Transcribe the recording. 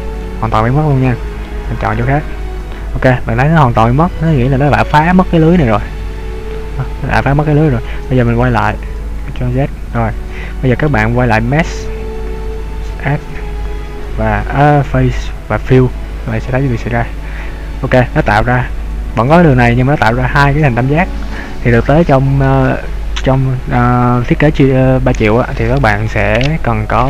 hoàn toàn bị mất luôn nha. Mình chọn chỗ khác. Ok, bạn thấy nó hoàn toàn bị mất, nó nghĩ là nó đã phá mất cái lưới này rồi. Đã phá mất cái lưới rồi. Bây giờ mình quay lại cho Z. Rồi. Bây giờ các bạn quay lại mesh, add và face và fill, các bạn sẽ thấy gì xảy ra. Ok, nó tạo ra vẫn có đường này nhưng mà nó tạo ra hai cái hình tam giác. Thì thực tế trong thiết kế 3 triệu á, thì các bạn sẽ cần có